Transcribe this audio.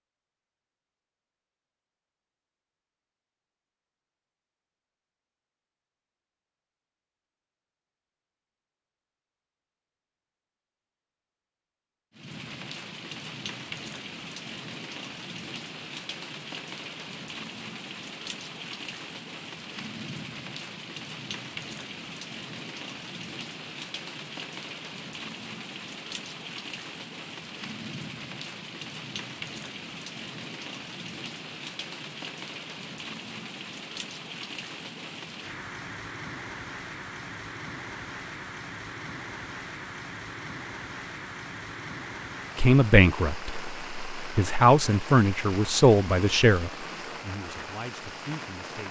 Became a bankrupt. His house and furniture were sold by the sheriff, and he was obliged to flee from the state